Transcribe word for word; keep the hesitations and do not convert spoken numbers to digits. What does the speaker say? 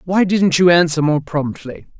Why didn't you answer more promptly?